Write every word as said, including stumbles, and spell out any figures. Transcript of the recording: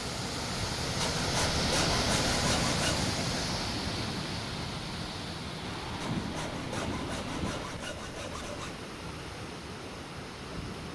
(no speech)